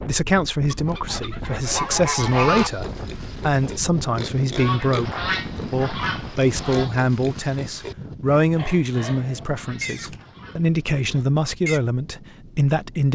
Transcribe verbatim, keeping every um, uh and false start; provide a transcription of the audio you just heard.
This accounts for his democracy, for his success as an orator, and sometimes for his being broke. Or baseball, handball, tennis, rowing and pugilism are his preferences, an indication of the muscular element in that individual.